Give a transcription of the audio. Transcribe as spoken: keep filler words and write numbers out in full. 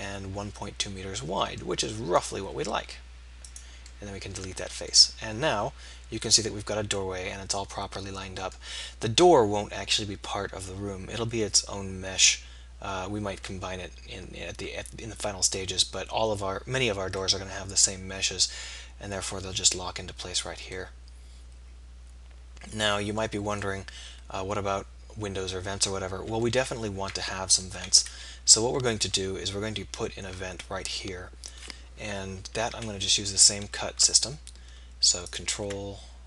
and one point two meters wide, which is roughly what we'd like. And then we can delete that face. And now you can see that we've got a doorway and it's all properly lined up. The door won't actually be part of the room. It'll be its own mesh. Uh, we might combine it in at the at, in the final stages, but all of our many of our doors are going to have the same meshes, and therefore they'll just lock into place right here. Now you might be wondering, uh, what about windows or vents or whatever? Well, we definitely want to have some vents. So what we're going to do is we're going to put in a vent right here. And that I'm going to just use the same cut system. So control